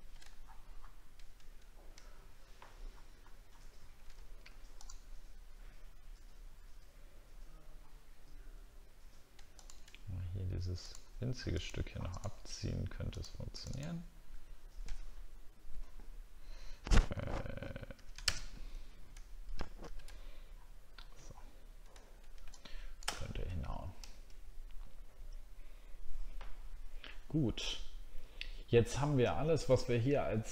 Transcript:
Hier dieses winzige Stück hier noch abziehen, könnte es funktionieren. So. Könnte hinhauen. Gut. Jetzt haben wir alles, was wir hier als